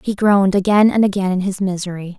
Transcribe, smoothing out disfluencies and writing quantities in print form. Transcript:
He groaned again and again in his misery.